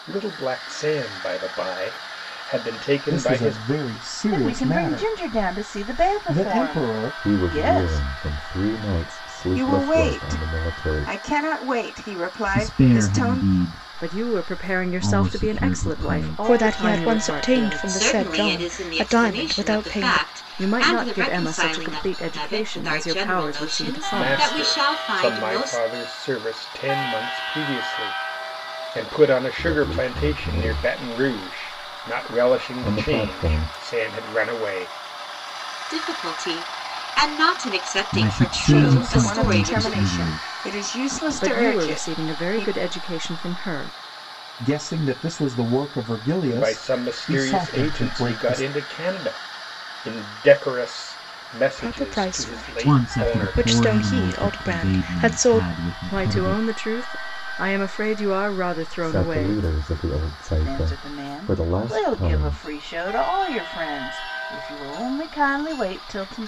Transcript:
Little Black Sam, by the by, had been taken by his... This is a very serious matter. And we can bring Ginger down to see the bear perform. The Emperor... He was wearing from 3 nights sleepless work on the military... I cannot wait, he replied. His tone... Indeed. But you were preparing yourself to be an excellent wife. For that he had once obtained from the said John a diamond without payment. You might not give Emma such a complete education as your powers would seem to promise. Master, from my father's service 10 months previously, and put on a sugar plantation near Baton Rouge. Not relishing the change, Sam had run away. Difficulty, and not in accepting for true a story determination. It is useless to urge it. But you were receiving a very good education from her. Guessing that this was the work of Virgilius, by some mysterious agency got into Canada. Indecorous messages to his late owner. Which stone he, Altbrand, had sold. Why, to own the truth, I am afraid you are rather thrown away. The leaders of the old answered the man. For the last time, we'll give a free show to all your friends, if you will only kindly wait till tonight.